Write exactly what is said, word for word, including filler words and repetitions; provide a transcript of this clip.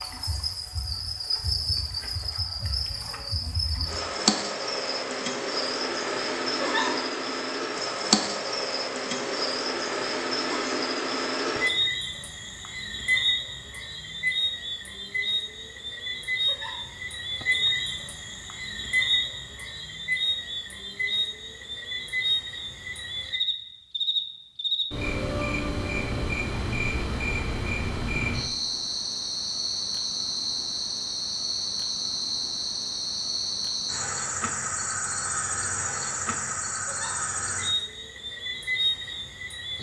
(no speech)